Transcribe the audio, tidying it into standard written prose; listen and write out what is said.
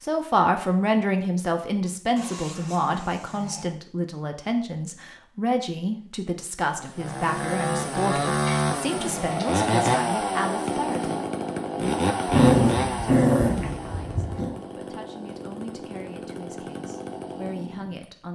So far from rendering himself indispensable to Maud by constant little attentions, Reggie, to the disgust of his backer and supporter, seemed to spend most of his time with Alice Faraday, but touching it only to carry it to his case, where he hung it on